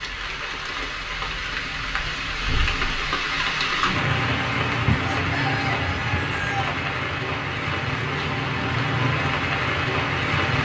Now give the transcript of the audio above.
(no speech)